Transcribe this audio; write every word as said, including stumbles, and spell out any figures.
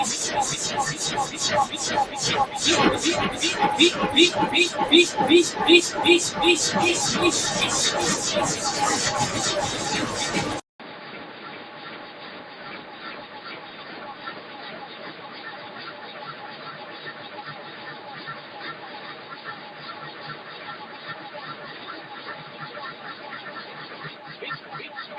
(no speech)